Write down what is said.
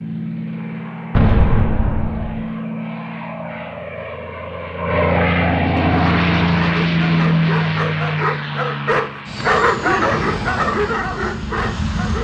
(no speech)